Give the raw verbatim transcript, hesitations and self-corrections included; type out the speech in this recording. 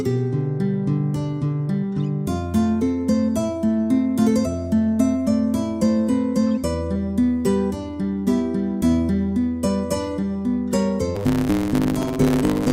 (no speech)